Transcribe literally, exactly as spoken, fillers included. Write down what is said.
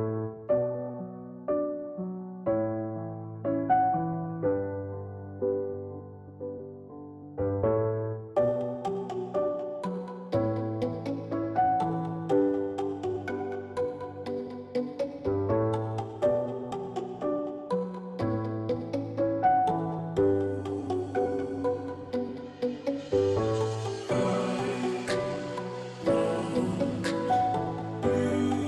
(no speech)